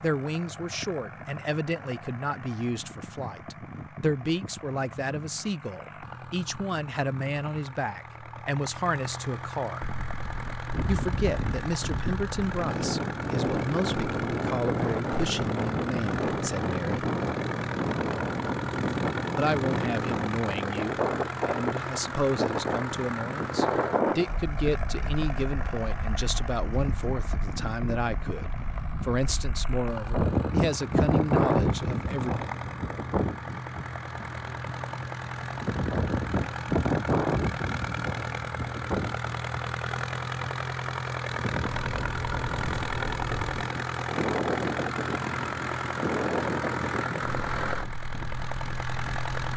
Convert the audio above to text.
Their wings were short and evidently could not be used for flight. Their beaks were like that of a seagull. Each one had a man on his back and was harnessed to a car. You forget that Mr. Pemberton Bryce is what most people would call a very pushing young man, said Mary. But I won't have him annoying you, and I suppose it has come to annoyance. Dick could get to any given point in just about 1/4 of the time that I could. For instance, moreover, he has a cunning knowledge of everything.